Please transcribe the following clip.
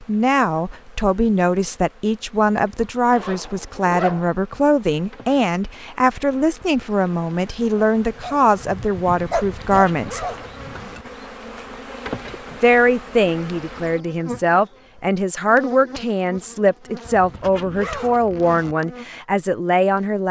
Now, Toby noticed that each one of the drivers was clad in rubber clothing, and, after listening for a moment, he learned the cause of their waterproof garments. Very thing, he declared to himself, and his hard-worked hand slipped itself over her toil-worn one as it lay on her lap.